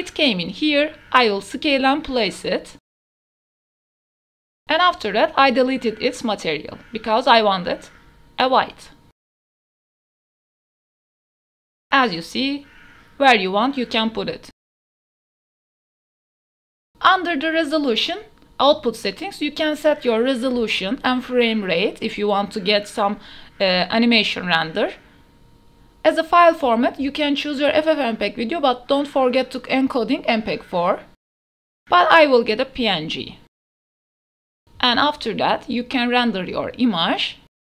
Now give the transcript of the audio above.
it came in here, I will scale and place it. And after that, I deleted its material because I wanted a white. As you see, where you want, you can put it. Under the resolution, output settings, you can set your resolution and frame rate if you want to get some animation render. As a file format, you can choose your FFmpeg video, but don't forget to encoding MPEG-4. But I will get a PNG. And after that, you can render your image